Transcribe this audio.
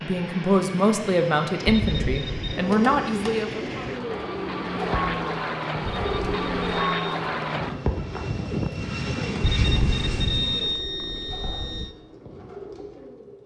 being composed mostly of mounted infantry, and were not easily overcome.